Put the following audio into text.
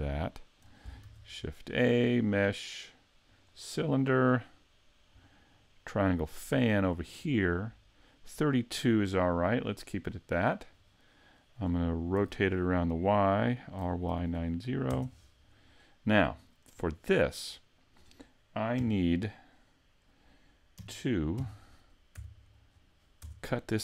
that. Shift A, mesh, cylinder, triangle fan over here. 32 is all right. Let's keep it at that. I'm going to rotate it around the Y, RY90. Now, for this, I need to cut this